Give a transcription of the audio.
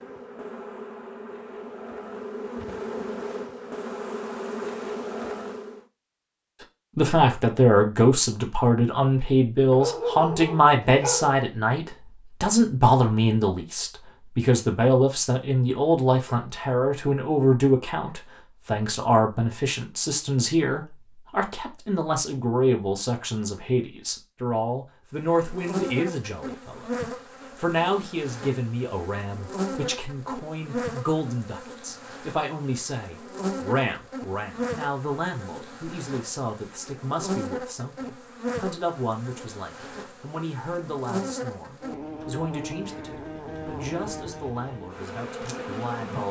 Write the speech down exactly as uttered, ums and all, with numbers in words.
The fact that there are ghosts of departed unpaid bills haunting my bedside at night doesn't bother me in the least, because the bailiffs that in the old life lent terror to an overdue account, thanks to our beneficent systems here, are kept in the less agreeable sections of Hades. After all, the North Wind is a jolly fellow, for now he has given me a ram which can coin golden ducats if I only say, "Ram, ram." Now the landlord, who easily saw that the stick must be worth something, hunted up one which was like it, and when he heard the lad snore, was going to change the tune, but just as the landlord was about to take a glad